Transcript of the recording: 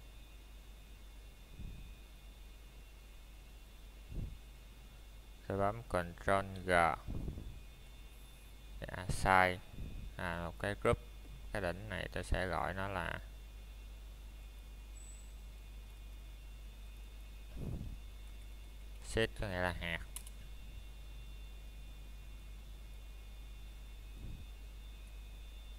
Rồi bấm Ctrl G để assign một cái group. Cái đỉnh này tôi sẽ gọi nó là seed, có nghĩa là hạt.